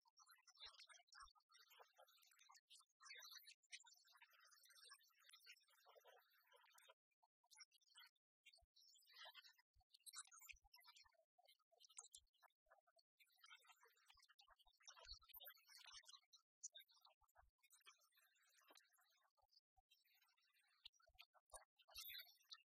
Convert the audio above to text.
(no speech)